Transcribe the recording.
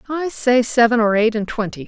I say 7 or 8 and 20.